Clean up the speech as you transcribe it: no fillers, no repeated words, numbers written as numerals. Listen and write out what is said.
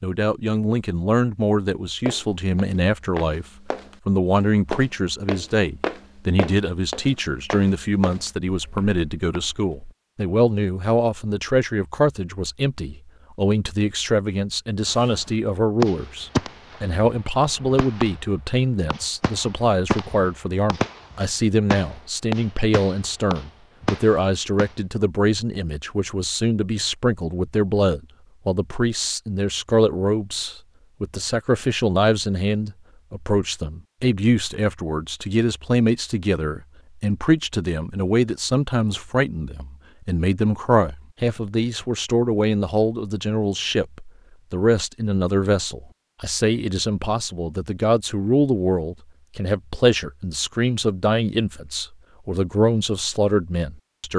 No doubt young Lincoln learned more that was useful to him in afterlife from the wandering preachers of his day than he did of his teachers during the few months that he was permitted to go to school. They well knew how often the treasury of Carthage was empty, owing to the extravagance and dishonesty of her rulers, and how impossible it would be to obtain thence the supplies required for the army. I see them now, standing pale and stern, with their eyes directed to the brazen image which was soon to be sprinkled with their blood, while the priests in their scarlet robes, with the sacrificial knives in hand, approached them. Abe used afterwards to get his playmates together and preach to them in a way that sometimes frightened them and made them cry. Half of these were stored away in the hold of the general's ship, the rest in another vessel. I say it is impossible that the gods who rule the world can have pleasure in the screams of dying infants or the groans of slaughtered men.